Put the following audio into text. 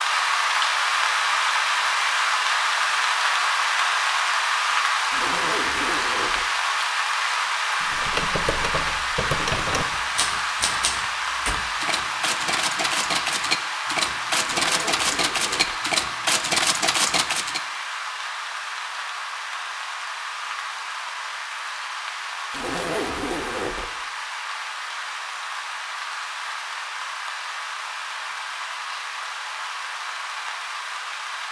(no speech)